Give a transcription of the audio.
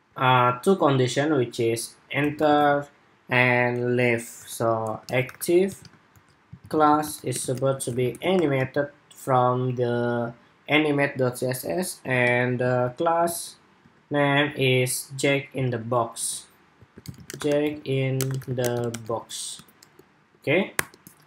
two conditions, which is enter and leave. So active class is supposed to be animated from the animate.css, and the class name is Jack in the box. Okay,